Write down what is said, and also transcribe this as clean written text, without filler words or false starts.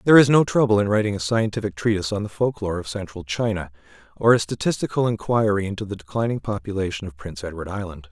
There is no trouble in writing a scientific treatise on the folklore of central China, or a statistical inquiry into the declining population of Prince Edward Island.